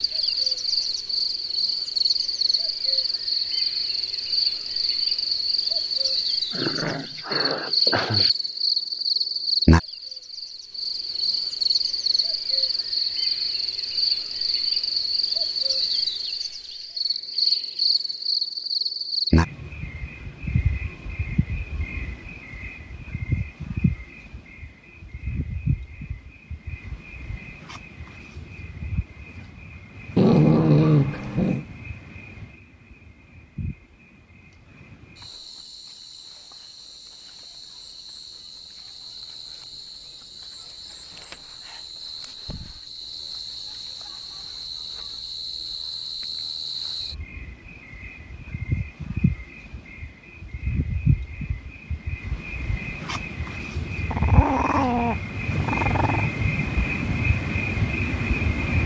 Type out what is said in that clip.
(no speech)